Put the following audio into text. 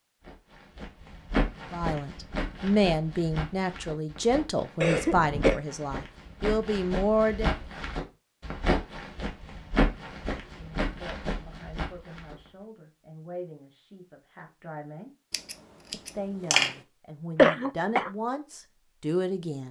Violent. Man, being naturally gentle when he's fighting for his life, will be more behind Torpenhow's shoulder and waving a sheaf of half-dry mane. They know, and when you've done it once, do it again.